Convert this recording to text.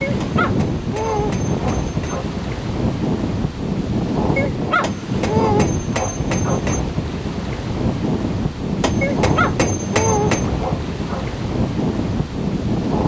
(no speech)